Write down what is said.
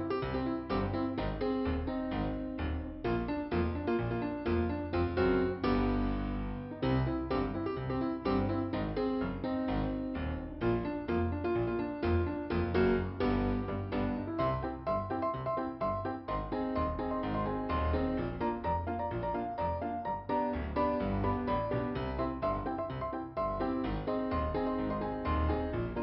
(no speech)